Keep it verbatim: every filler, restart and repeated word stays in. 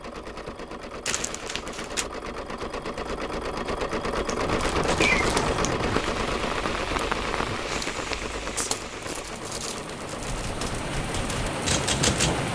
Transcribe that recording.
(no speech)